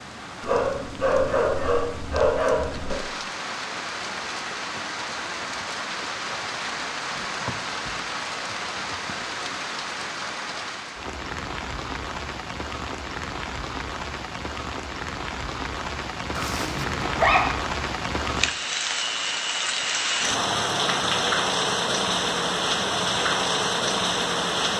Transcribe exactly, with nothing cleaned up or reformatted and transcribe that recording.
(no speech)